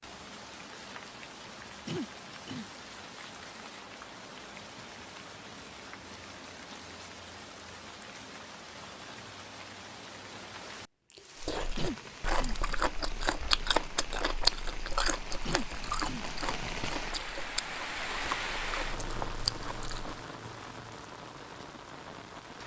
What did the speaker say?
(no speech)